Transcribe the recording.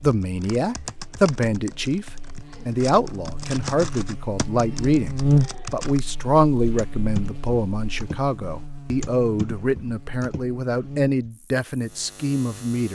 The maniac, the bandit chief, and the outlaw can hardly be called light reading, but we strongly recommend the poem on Chicago, the ode written apparently without any definite scheme of meter.